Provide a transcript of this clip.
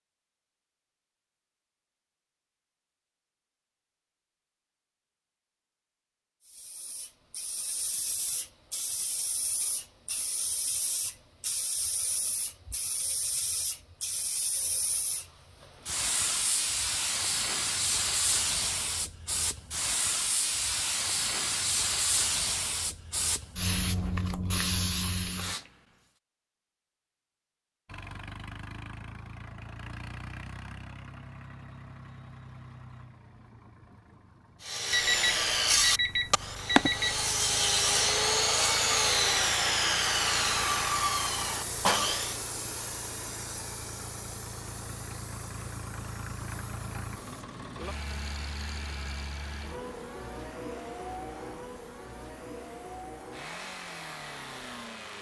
(no speech)